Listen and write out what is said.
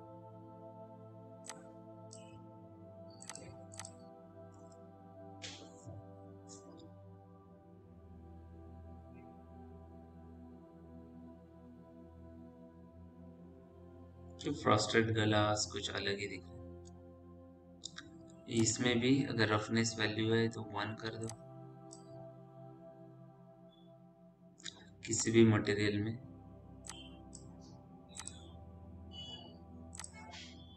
Frosted glass कुछ अलग ही दिख रहा है। इसमें भी अगर रफनेस वैल्यू है तो 1 कर दो। किसी भी मटेरियल में